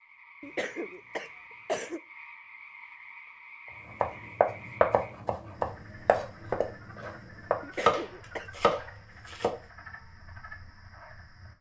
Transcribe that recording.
(no speech)